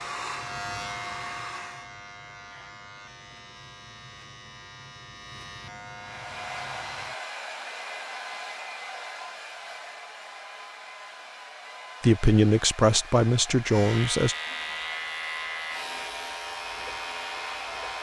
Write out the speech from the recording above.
The opinion expressed by Mr. Jones as